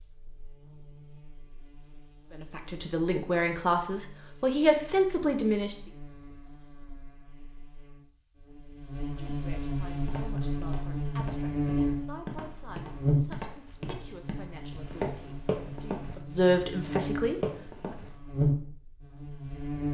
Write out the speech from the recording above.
benefactor to the link-wearing classes, for he has sensibly diminished. It is rare to find so much love for an abstract study side by side with such conspicuous financial ability, Duke observed emphatically.